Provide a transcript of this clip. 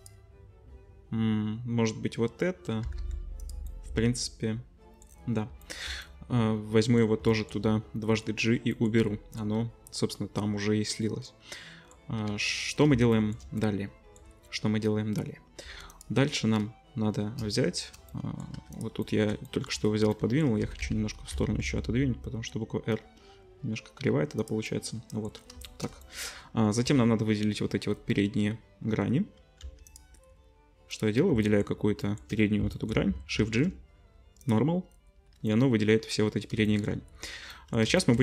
Может быть, вот это. В принципе, да. Возьму его тоже туда дважды G и уберу. Оно, собственно, там уже и слилось. Что мы делаем далее? Дальше нам надо взять... Вот тут я только что взял, подвинул. Я хочу немножко в сторону еще отодвинуть, потому что буква R немножко кривая тогда получается. Вот так. Затем нам надо выделить вот эти вот передние грани. Что я делаю? Выделяю какую-то переднюю вот эту грань. Shift-G, Normal. И оно выделяет все вот эти передние грани. Сейчас мы будем